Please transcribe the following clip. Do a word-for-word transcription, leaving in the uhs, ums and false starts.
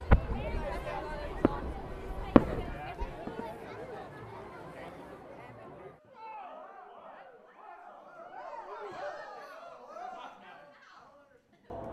(no speech)